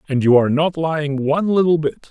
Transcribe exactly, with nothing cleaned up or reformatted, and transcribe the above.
And you are not lying one little bit.